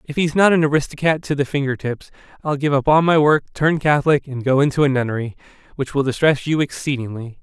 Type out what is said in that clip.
If he's not an aristocrat to the fingertips, I'll give up all my work, turn Catholic, and go into a nunnery, which will distress you exceedingly.